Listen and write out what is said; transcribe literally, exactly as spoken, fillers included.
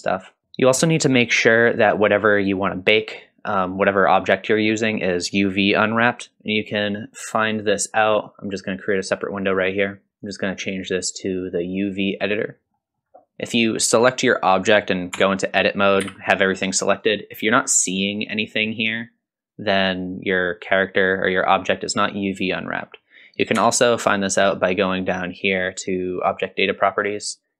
stuff. You also need to make sure that whatever you want to bake, um, whatever object you're using, is U V unwrapped. And you can find this out. I'm just going to create a separate window right here. I'm just going to change this to the U V editor. If you select your object and go into edit mode, have everything selected, if you're not seeing anything here, then your character or your object is not U V unwrapped. You can also find this out by going down here to Object Data Properties